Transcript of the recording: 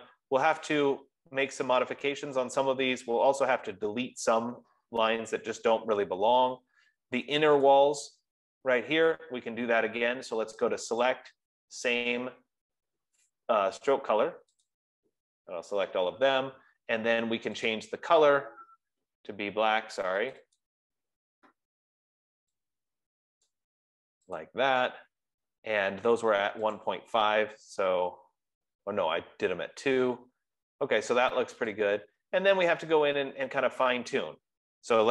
We'll have to make some modifications on some of these. We'll also have to delete some lines that just don't really belong. The inner walls right here, we can do that again. So let's go to select, same stroke color. I'll select all of them. And then we can change the color to be black, sorry. Like that. And those were at 1.5. So, oh no, I did them at 2. Okay, so that looks pretty good. And then we have to go in and kind of fine tune. So